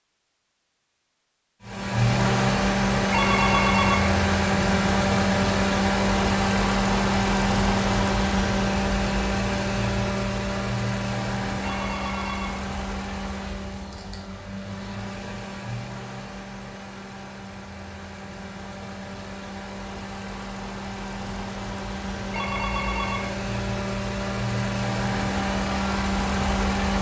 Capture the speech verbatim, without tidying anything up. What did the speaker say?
(no speech)